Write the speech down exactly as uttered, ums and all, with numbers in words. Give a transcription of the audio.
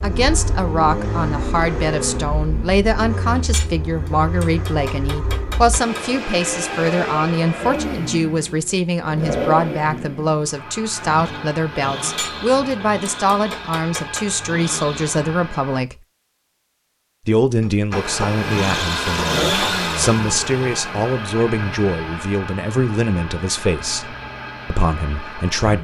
Against a rock on a hard bed of stone lay the unconscious figure of Marguerite Blakeney, while some few paces further on the unfortunate Jew was receiving on his broad back the blows of two stout leather belts, wielded by the stolid arms of two sturdy soldiers of the Republic. The old Indian looked silently at him for a moment, some mysterious, all-absorbing joy revealed in every lineament of his face upon him, and tried